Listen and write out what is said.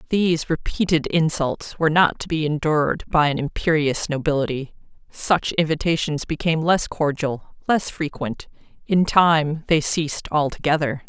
These repeated insults were not to be endured by an imperious nobility. Such invitations became less cordial, less frequent. In time, they ceased altogether.